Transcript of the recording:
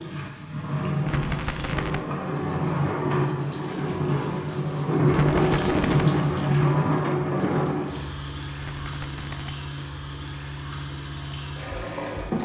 (no speech)